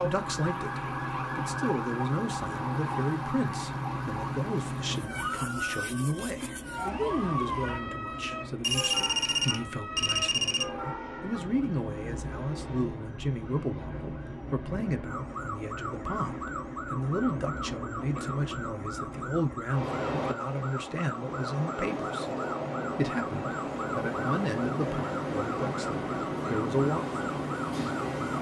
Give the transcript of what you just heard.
The ducks liked it, but still there was no sign of the fairy prince, and the goldfish had not come to show them the way. The wind is blowing too much, said the rooster, when he felt the nice warm water. He was reading away as Alice, Lulu, and Jimmy Wibblewobble were playing about on the edge of the pond, and the little duck children made so much noise that the old grandfather could not understand what was in the papers. It happened that at one end of the pond where the ducks lived, there was a waterfall.